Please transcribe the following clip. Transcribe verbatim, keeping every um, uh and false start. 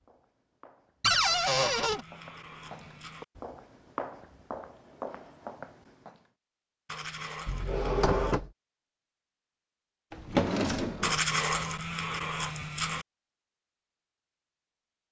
(no speech)